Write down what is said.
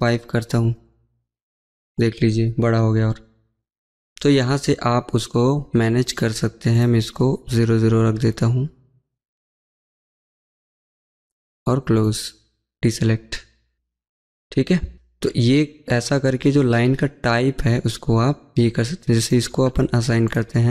5 करता हूँ, देख लीजिए बड़ा हो गया। और तो यहाँ से आप उसको मैनेज कर सकते हैं। मैं इसको 0 0 रख देता हूँ और क्लोज, डिसेलेक्ट, ठीक है। तो ये ऐसा करके जो लाइन का टाइप है उसको आप ये कर सकते हैं। जैसे इसको अपन असाइन करते हैं